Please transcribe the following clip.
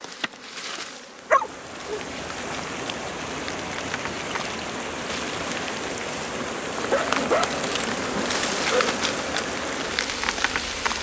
(no speech)